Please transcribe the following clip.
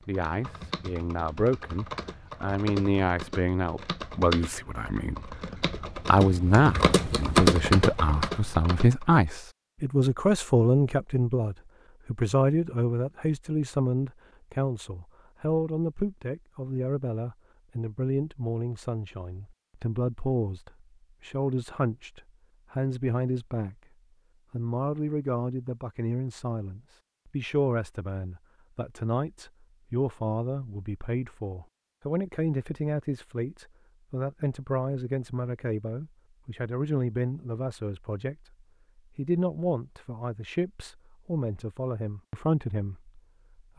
The ice being now broken, I mean the ice being now, well, you see what I mean. I was now in a position to ask for some of his ice. It was a crestfallen Captain Blood who presided over that hastily summoned council held on the poop deck of the Arabella in the brilliant morning sunshine. Captain Blood paused, shoulders hunched, hands behind his back, and mildly regarded the buccaneer in silence. Be sure, Esteban, that tonight your father will be paid for. So when it came to fitting out his fleet for that enterprise against Maracaibo, which had originally been Levasseur's project, he did not want for either ships or men to follow him. Confronted him,